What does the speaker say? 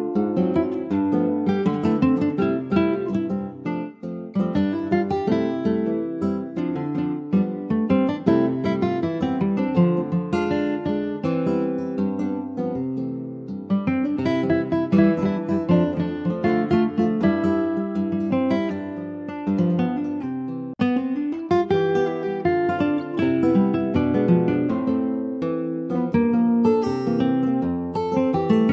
(no speech)